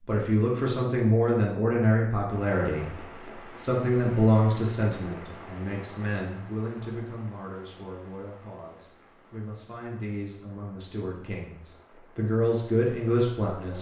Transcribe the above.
But if you look for something more than ordinary popularity, something that belongs to sentiment and makes men willing to become martyrs for a royal cause, we must find these among the Stuart kings. The girl's good English bluntness